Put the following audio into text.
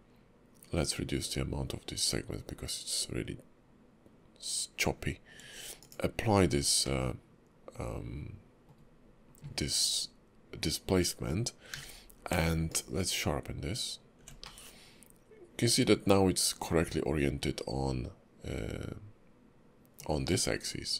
Let's reduce the amount of this segment because it's really choppy. Apply this displacement, and let's sharpen this. You can see that now it's correctly oriented on this axis.